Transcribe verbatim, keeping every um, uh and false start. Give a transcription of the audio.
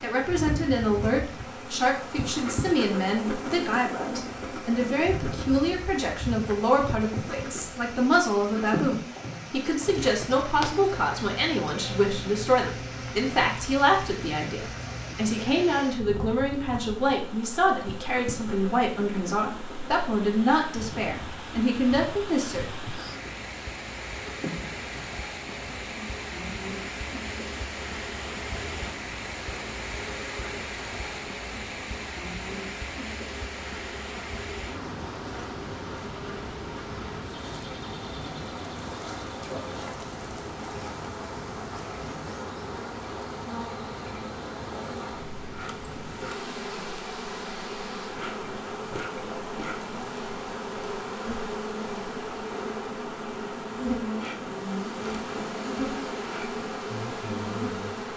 It represented an alert, sharp-featured simian man with a guy band, and a very peculiar projection of the lower part of the face, like the muzzle of a baboon. He could suggest no possible cause why anyone should wish to destroy them. In fact, he laughed at the idea. As he came out into the glimmering patch of light, he saw that he carried something white under his arm. Beppo did not despair, and he conducted his search.